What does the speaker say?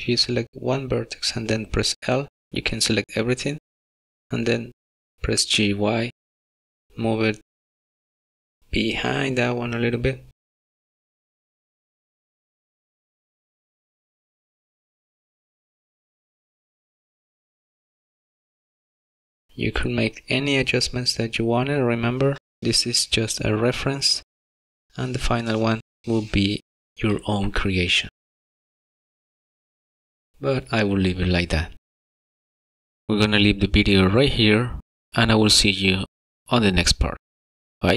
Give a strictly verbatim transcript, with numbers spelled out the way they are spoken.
If you select one vertex and then press L, you can select everything, and then press G Y, move it behind that one a little bit. You can make any adjustments that you wanted. Remember, this is just a reference, and the final one will be your own creation. But I will leave it like that. We're gonna leave the video right here, and I will see you on the next part. Bye.